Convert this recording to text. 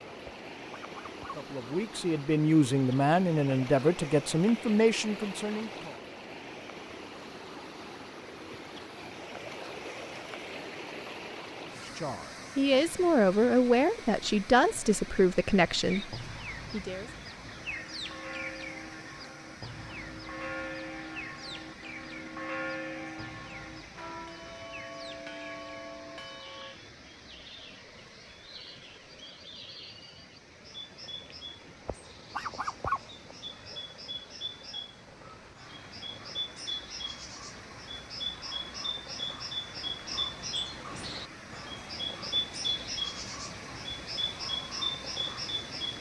A couple of weeks he had been using the man in an endeavor to get some information concerning Paul. He is, moreover, aware that she does disapprove the connection. He dares.